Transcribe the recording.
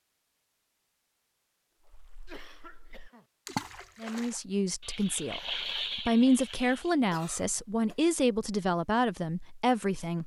Memories used to conceal. By means of careful analysis, one is able to develop out of them everything